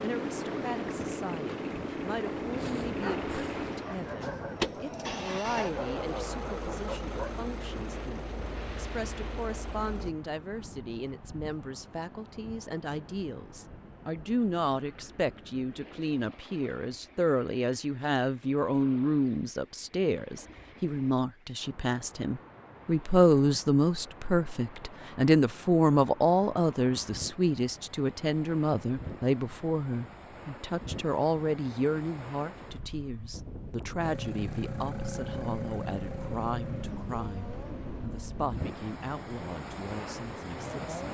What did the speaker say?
an aristocratic society might accordingly be a perfect heaven if the variety and superposition of functions in it expressed a corresponding diversity in its members' faculties and ideals. I do not expect you to clean up here as thoroughly as you have your own rooms upstairs, he remarked as she passed him. Repose the most perfect, and in the form of all others the sweetest to a tender mother, lay before her, and touched her already yearning heart to tears. The tragedy of the opposite hollow added crime to crime, and the spot became outlawed to all sensitive citizens.